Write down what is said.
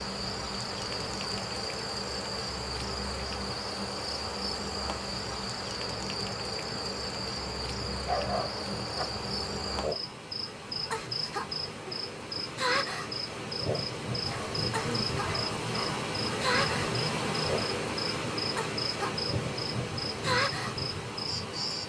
(no speech)